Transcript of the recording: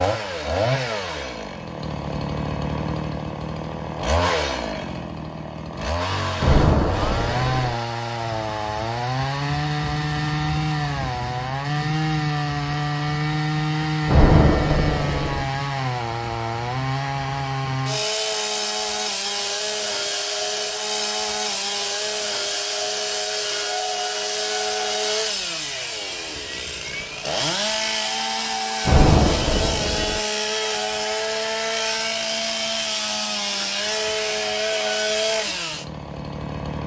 (no speech)